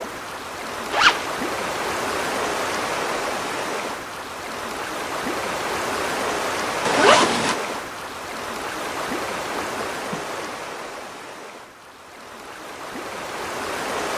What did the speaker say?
(no speech)